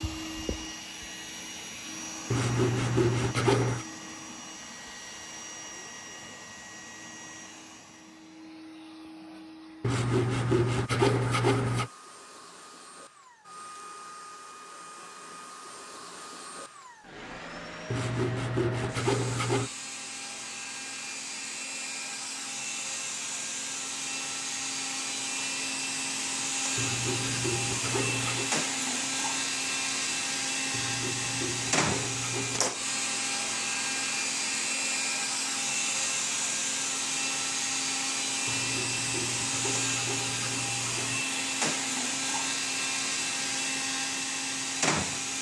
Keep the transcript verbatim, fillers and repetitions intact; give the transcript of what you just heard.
(no speech)